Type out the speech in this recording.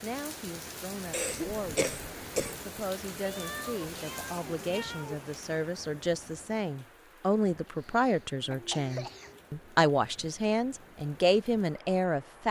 Now he is grown-up warrior. Suppose he doesn't see that the obligations of the service are just the same. Only the proprietors are changed. I washed his hands and gave him an air of